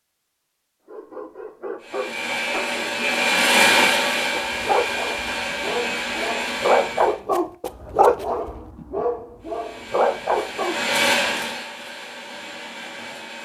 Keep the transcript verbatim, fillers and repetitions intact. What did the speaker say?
(no speech)